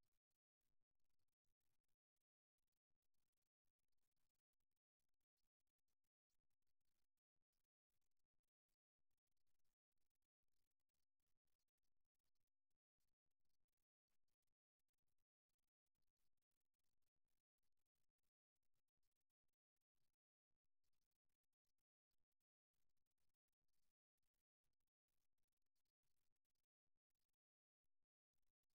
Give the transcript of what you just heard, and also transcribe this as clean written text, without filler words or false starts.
(no speech)